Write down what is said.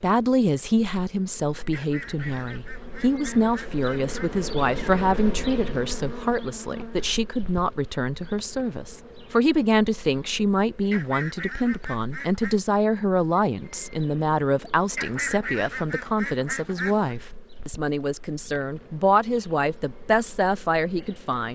Badly as he had himself behaved to Mary, he was now furious with his wife for having treated her so heartlessly that she could not return to her service. For he began to think she might be one to depend upon, and to desire her alliance in the matter of ousting Sepia from the confidence of his wife. As money was concerned, bought his wife the best sapphire he could find,